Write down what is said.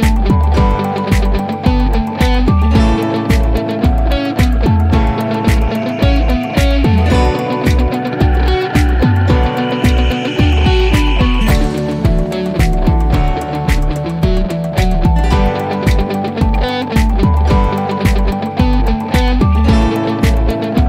(no speech)